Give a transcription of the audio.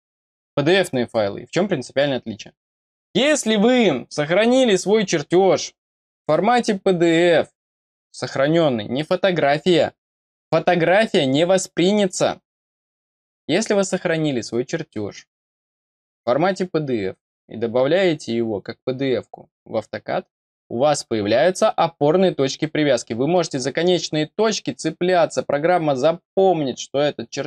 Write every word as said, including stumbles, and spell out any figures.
пи ди эф-ные файлы. В чем принципиальное отличие? Если вы сохранили свой чертеж в формате пи ди эф, сохраненный, не фотография, фотография не воспринята. Если вы сохранили свой чертеж в формате пи ди эф и добавляете его как пи ди эф-ку в автокад, у вас появляются опорные точки привязки. Вы можете за конечные точки цепляться. Программа запомнит, что этот чертеж